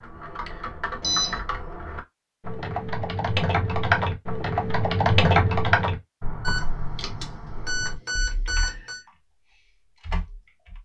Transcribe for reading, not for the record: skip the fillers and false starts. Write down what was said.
(no speech)